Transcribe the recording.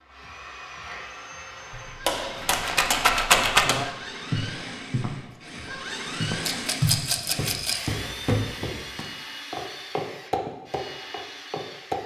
(no speech)